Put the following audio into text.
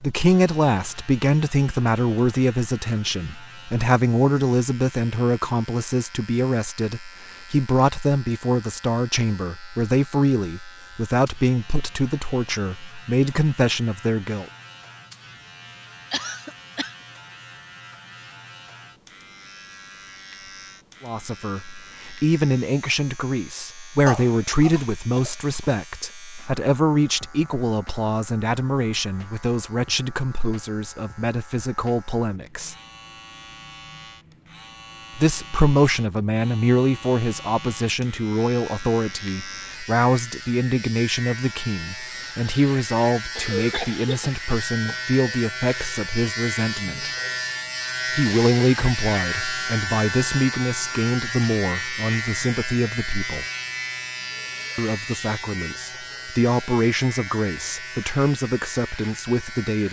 The king at last began to think the matter worthy of his attention, and having ordered Elizabeth and her accomplices to be arrested, he brought them before the Star Chamber, where they freely, without being put to the torture, made confession of their guilt. Philosopher, even in ancient Greece, where they were treated with most respect, had ever reached equal applause and admiration with those wretched composers of metaphysical polemics. This promotion of a man merely for his opposition to royal authority roused the indignation of the king, and he resolved to make the innocent person feel the effects of his resentment. He willingly complied, and by this meekness gained the more on the sympathy of the people. Of the sacraments, the operations of grace, the terms of acceptance with the deity,